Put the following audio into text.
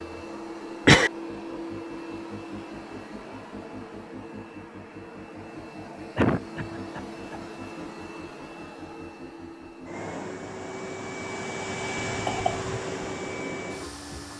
(no speech)